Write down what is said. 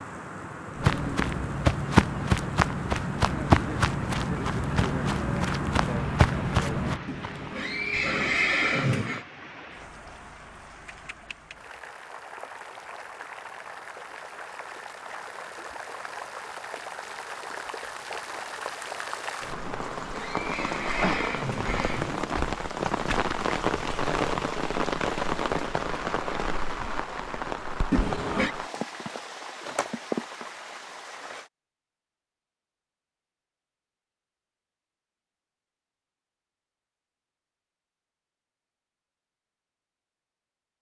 (no speech)